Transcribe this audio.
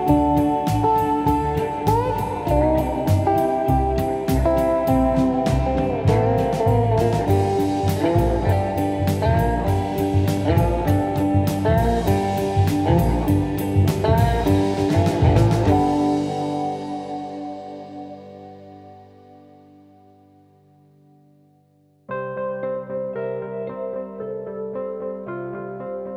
(no speech)